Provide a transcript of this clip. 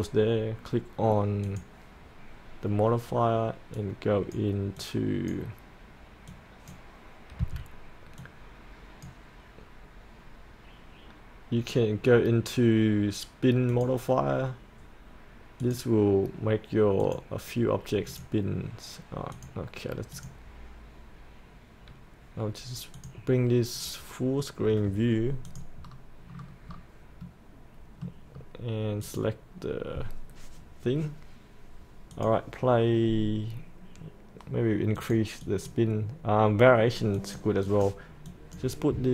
there, click on the modifier and go into spin modifier. This will make a few objects spins. Okay, I'll just bring this full screen view and select the thing. Alright, play. Maybe increase the spin. Variation is good as well. Just put this